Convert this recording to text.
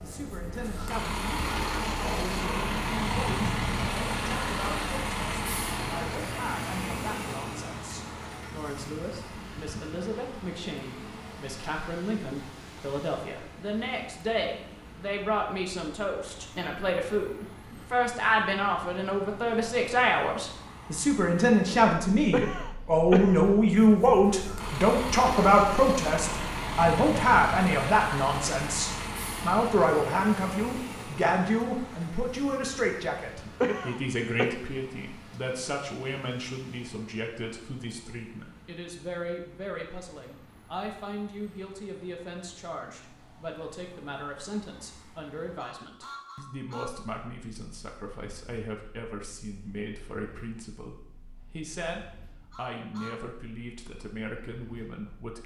Superintendent Lawrence Lewis, Miss Elizabeth McShane, Miss Catherine Lincoln, Philadelphia. The next day, they brought me some toast and a plate of food. First I'd been offered in over 36 hours. The superintendent shouted to me, "Oh, no, you won't. Don't talk about protest. I won't have any of that nonsense. Mount or I will handcuff you, gag you, and put you in a straitjacket." It is a great pity that such women should be subjected to this treatment. It is very, very puzzling. I find you guilty of the offense charged, but will take the matter of sentence under advisement. It's the most magnificent sacrifice I have ever seen made for a principle. He said, "I never believed that American women would